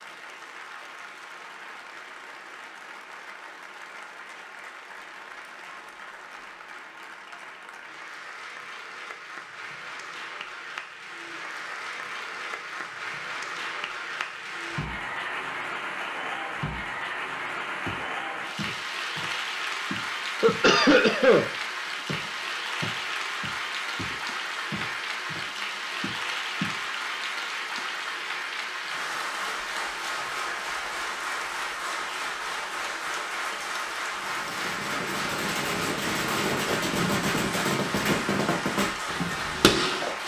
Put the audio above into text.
(no speech)